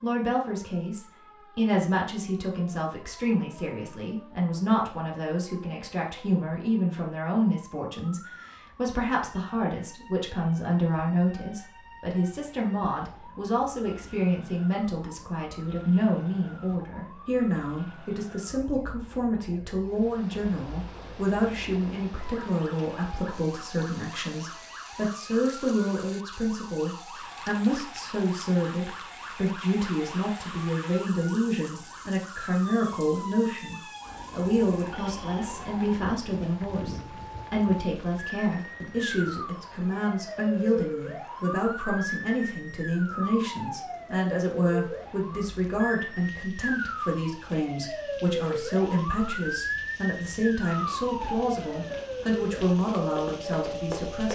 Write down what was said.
Lord Belpher's case, inasmuch as he took himself extremely seriously, and was not one of those who can extract humour even from their own misfortunes, was perhaps the hardest which comes under our notice; but his sister Maud was also experiencing mental disquietude of no mean order. Here now it is the simple conformity to law in general, without assuming any particular law applicable to certain actions, that serves the will as its principle, and must so serve it, if duty is not to be a vain delusion and a chimerical notion. A wheel would cost less and be faster than a horse, and would take less care. It issues its commands unyieldingly, without promising anything to the inclinations, and, as it were, with disregard and contempt for these claims, which are so impetuous, and at the same time so plausible, and which will not allow themselves to be suppressed.